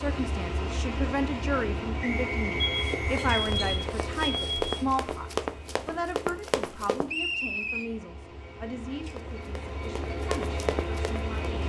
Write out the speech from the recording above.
circumstances should prevent a jury from convicting me if I were indicted for typhus, smallpox, but that a verdict would probably be obtained for measles, a disease which would be sufficiently punished.